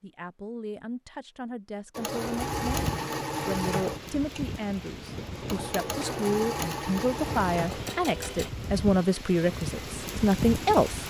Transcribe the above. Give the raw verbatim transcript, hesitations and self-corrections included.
The apple lay untouched on her desk until the next morning, when little Timothy Andrews, who swept the school and kindled the fire, annexed it as one of his prerequisites. Nothing else